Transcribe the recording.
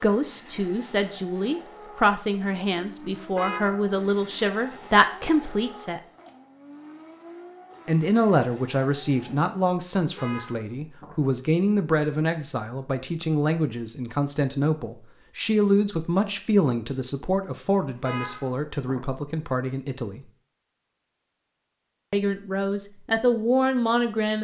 "Ghosts too," said Julie, crossing her hands before her with a little shiver. "That completes it." And in a letter which I received not long since from this lady, who was gaining the bread of an exile by teaching languages in Constantinople, she alludes with much feeling to the support afforded by Miss Fuller to the Republican party in Italy. Fragrant rose, at the worn monogram